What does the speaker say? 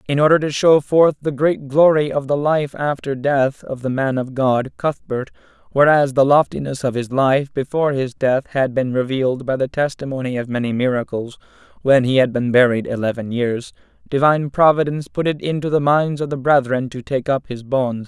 in order to show forth the great glory of the life after death of the man of God, Cuthbert, whereas the loftiness of his life before his death had been revealed by the testimony of many miracles, when he had been buried 11 years, divine providence put it into the minds of the brethren to take up his bones.